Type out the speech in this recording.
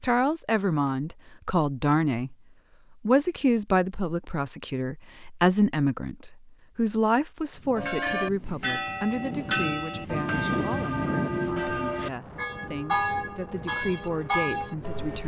Charles Evrémonde, called Darnay, was accused by the public prosecutor as an emigrant, whose life was forfeit to the Republic under the decree which banished all emigrants on pain of death, thing that the decree bore date since his return